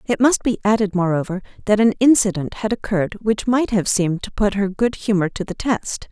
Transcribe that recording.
It must be added, moreover, that an incident had occurred which might have seemed to put her good humor to the test.